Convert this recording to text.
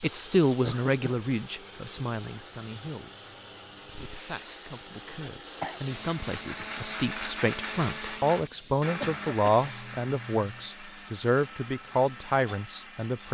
It still was an irregular ridge of smiling sunny hills, with fat, comfortable curves, and in some places a steep, straight front. All exponents of the law and of works deserve to be called tyrants and oppressors.